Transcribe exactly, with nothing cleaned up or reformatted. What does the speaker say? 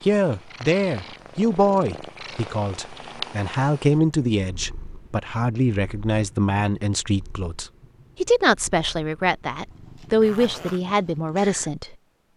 "Here, there, you boy," he called, and Hal came into the edge, but hardly recognized the man in street clothes. He did not specially regret that, though he wished that he had been more reticent.